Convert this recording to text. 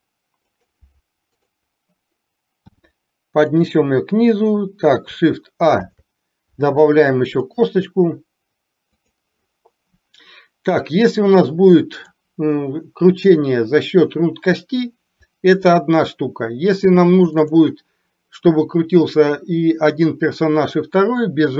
Поднесем ее к низу. Так, Shift-A. Добавляем еще косточку. Так, если у нас будет кручение за счет root кости, это одна штука. Если нам нужно будет, чтобы крутился и один персонаж, и второй, без